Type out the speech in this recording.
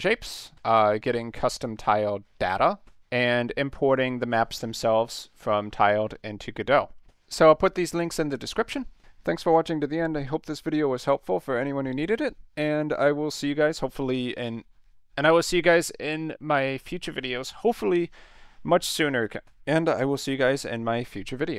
shapes, getting custom tiled data, and importing the maps themselves from tiled into Godot. So I'll put these links in the description. Thanks for watching to the end. I hope this video was helpful for anyone who needed it, and I will see you guys hopefully in my future videos, hopefully much sooner. And I will see you guys in my future videos.